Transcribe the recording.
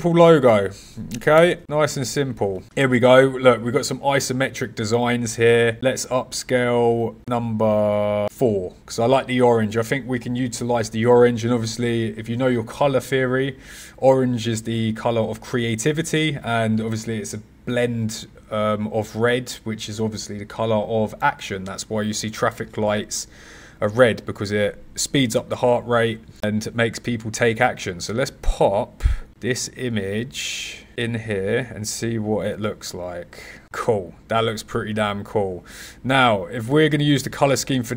logo. Okay, nice and simple. Here we go. Look, we've got some isometric designs here. Let's upscale number 4 because I like the orange. I think we can utilize the orange, and obviously if you know your color theory, orange is the color of creativity, and obviously it's a blend of red, which is obviously the color of action. That's why you see traffic lights are red, because it speeds up the heart rate and makes people take action. So let's pop this image in here and see what it looks like. Cool, that looks pretty damn cool. Now if we're going to use the color scheme for